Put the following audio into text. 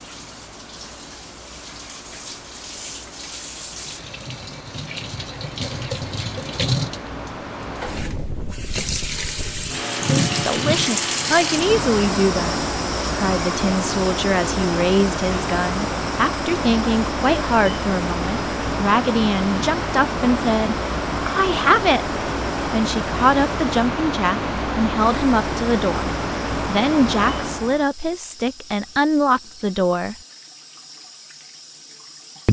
Delicious! I can easily do that, cried the tin soldier as he raised his gun. After thinking quite hard for a moment, Raggedy Ann jumped up and said, "I have it!" Then she caught up the jumping Jack and held him up to the door. Then Jack slid up his stick and unlocked the door.